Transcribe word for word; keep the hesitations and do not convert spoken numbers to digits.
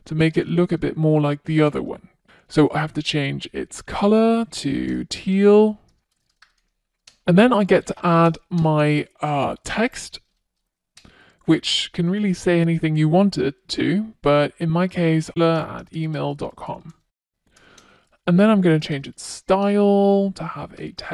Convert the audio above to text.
to make it look a bit more like the other one. So I have to change its color to teal. And then I get to add my uh, text, which can really say anything you want it to, but in my case, at email dot com. And then I'm going to change its style to have a text.